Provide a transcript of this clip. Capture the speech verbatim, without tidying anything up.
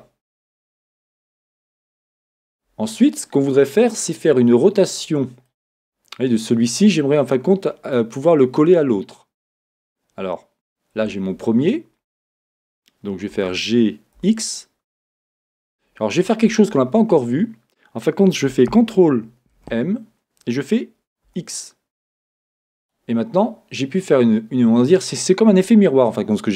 Ensuite, ce qu'on voudrait faire, c'est faire une rotation. Et de celui-ci, j'aimerais en fin de compte euh, pouvoir le coller à l'autre. Alors, là, j'ai mon premier. Donc, je vais faire G X. Alors, je vais faire quelque chose qu'on n'a pas encore vu. En fin de compte, je fais contrôle M et je fais X. Et maintenant, j'ai pu faire une, une on va dire, c'est comme un effet miroir, en fin de compte, ce que